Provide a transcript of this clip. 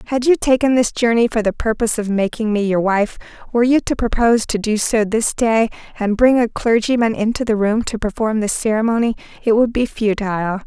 Had you taken this journey for the purpose of making me your wife, were you to propose to do so this day and bring a clergyman into the room to perform this ceremony, it would be futile.